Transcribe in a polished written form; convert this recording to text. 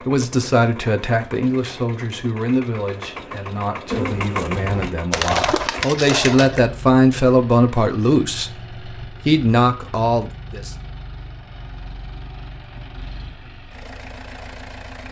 It was decided to attack the English soldiers who were in the village and not to leave a man of them alive. Oh, they should let that fine fellow Bonaparte loose. He'd knock all this